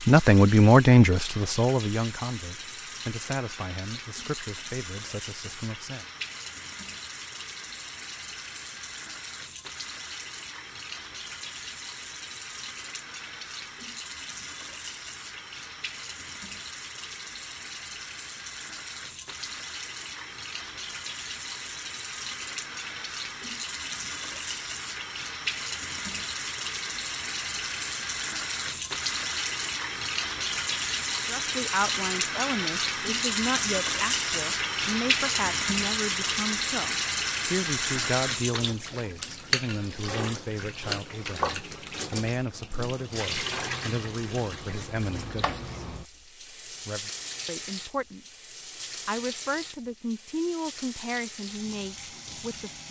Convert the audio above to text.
Nothing would be more dangerous to the soul of a young convert than to satisfy him that the Scriptures favored such a system of sin. Roughly outlined elements which is not yet actual and may perhaps never become so. Here we see God dealing in slaves, giving them to his own favorite child Abraham, a man of superlative worth, and as a reward for his eminent goodness. Great importance. I refer to the continual comparison he makes with the